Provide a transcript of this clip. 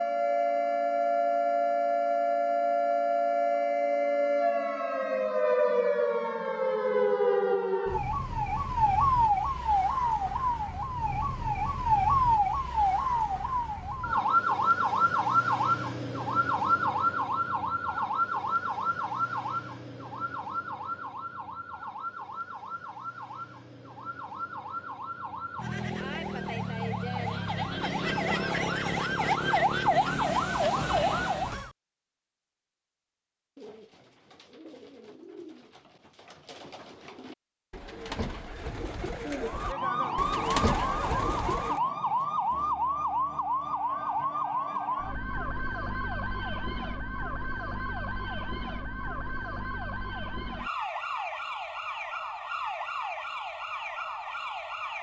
(no speech)